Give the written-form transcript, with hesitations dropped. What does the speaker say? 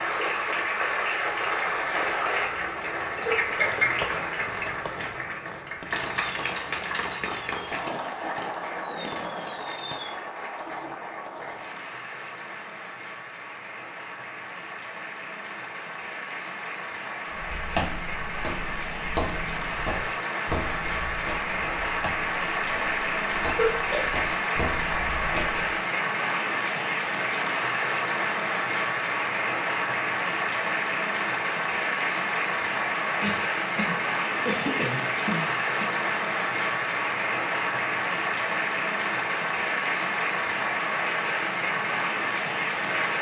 (no speech)